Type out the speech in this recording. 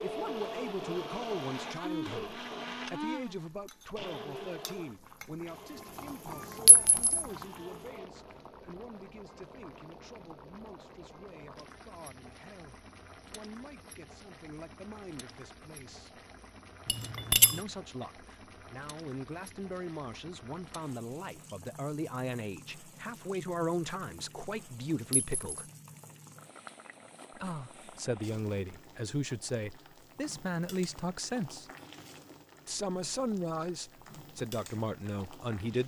If one were able to recall one's childhood, at the age of about 12 or 13, when the artistic impulse so often goes into abeyance, and one begins to think in a troubled, monstrous way about God and hell, one might get something like the mind of this place. No such luck. Now, in Glastonbury Marshes, one found the life of the early Iron Age, halfway to our own times, quite beautifully pickled. "Ah," said the young lady, as who should say, "This man at least talks sense." "Summer sunrise," said Dr. Martineau, unheeded.